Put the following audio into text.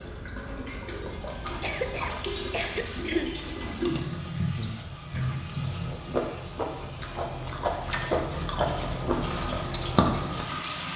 (no speech)